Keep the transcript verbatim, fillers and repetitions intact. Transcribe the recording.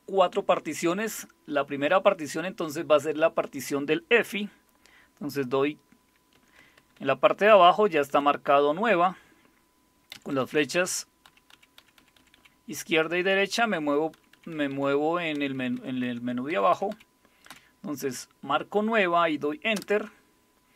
cuatro particiones. La primera partición entonces va a ser la partición del E F I. Entonces doy en la parte de abajo, ya está marcado nueva. Con las flechas izquierda y derecha me muevo, me muevo en, el menú, en el menú de abajo. Entonces marco nueva y doy enter.